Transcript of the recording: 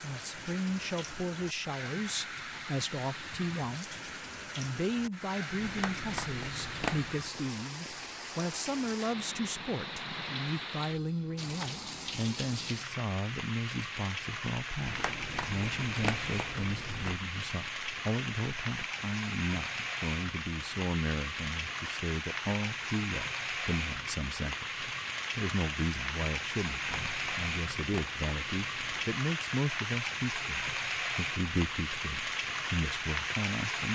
Spring shall pour his showers, as doth he wont, and bathe thy breathing tresses, meekest Eve, while Summer loves to sport beneath thy lingering light. And then she saw that Maisie's boxes were all packed, and then she began to feel that Mrs. Reardon herself, although told her, "I'm not going to be so American as to say that all true love demands some sacrifice. There's no reason why it shouldn't. I guess it is vanity that makes most of us keep straight, if we do keep straight in this world."